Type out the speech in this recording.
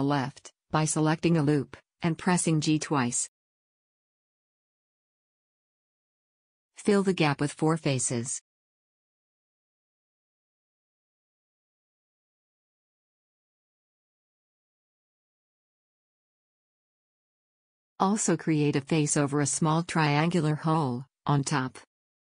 left, by selecting a loop, and pressing G twice. Fill the gap with 4 faces. Also create a face over a small triangular hole, on top.